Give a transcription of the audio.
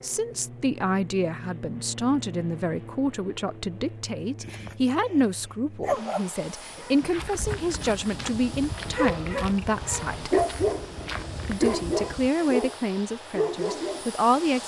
Since the idea had been started in the very quarter which ought to dictate, he had no scruple, he said, in confessing his judgment to be entirely on that side. The duty to clear away the claims of creditors with all the